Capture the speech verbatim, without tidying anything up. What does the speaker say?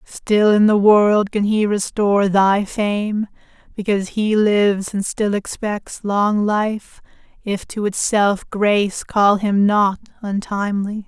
Still in the world can he restore thy fame, because he lives and still expects long life, if to itself grace call him not untimely.